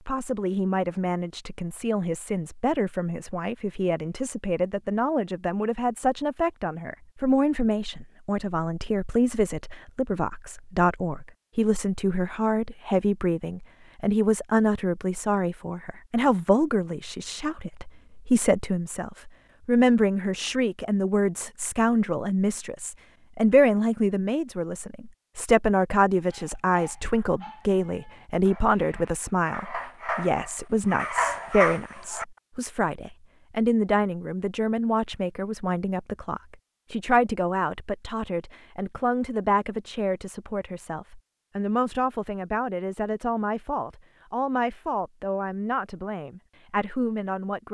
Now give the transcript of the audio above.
Possibly he might have managed to conceal his sins better from his wife if he had anticipated that the knowledge of them would have had such an effect on her. For more information or to volunteer, please visit LibriVox.org. He listened to her hard, heavy breathing, and he was unutterably sorry for her. And how vulgarly she shouted, he said to himself, remembering her shriek and the words scoundrel and mistress, and very likely the maids were listening. Stepan Arkadyevitch's eyes twinkled gaily, and he pondered with a smile. Yes, it was nice, very nice. It was Friday, and in the dining room the German watchmaker was winding up the clock. She tried to go out, but tottered and clung to the back of a chair to support herself. And the most awful thing about it is that it's all my fault, though I'm not to blame. At whom and on what grounds